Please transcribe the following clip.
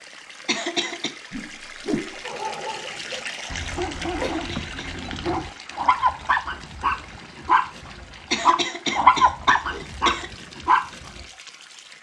(no speech)